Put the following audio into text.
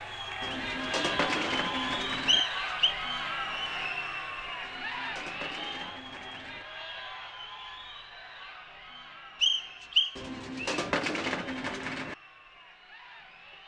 (no speech)